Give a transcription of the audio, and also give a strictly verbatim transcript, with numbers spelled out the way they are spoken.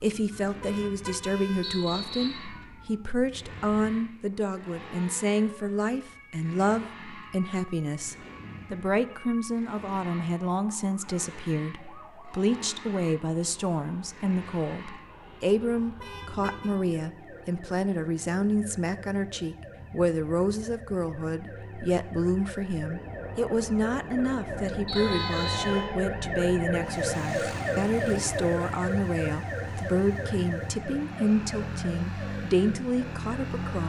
If he felt that he was disturbing her too often, he perched on the dogwood and sang for life and love and happiness. The bright crimson of autumn had long since disappeared, bleached away by the storms and the cold. Abram caught Maria and planted a resounding smack on her cheek where the roses of girlhood yet bloomed for him. It was not enough that he brooded while she went to bathe and exercise. Gathered his store on the rail, the bird came tipping and tilting, daintily caught up a crumb.